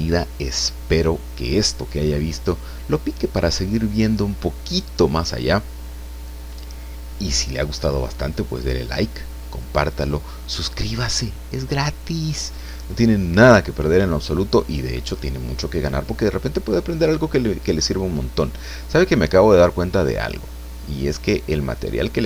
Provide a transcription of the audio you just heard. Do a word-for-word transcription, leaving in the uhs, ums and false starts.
Espero que esto que haya visto lo pique para seguir viendo un poquito más allá. Y si le ha gustado bastante, pues dele like, compártalo, suscríbase, es gratis. No tiene nada que perder en lo absoluto y de hecho tiene mucho que ganar porque de repente puede aprender algo que le, que le sirva un montón. Sabe que me acabo de dar cuenta de algo y es que el material que le